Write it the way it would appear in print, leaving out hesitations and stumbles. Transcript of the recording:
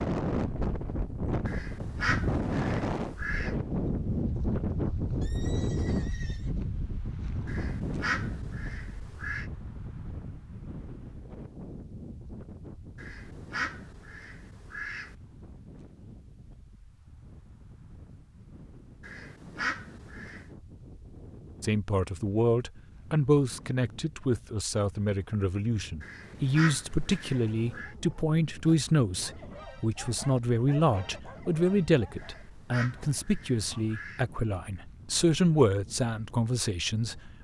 Same part of the world, and both connected with the South American Revolution. He used particularly to point to his nose, which was not very large, but very delicate and conspicuously aquiline. Certain words and conversations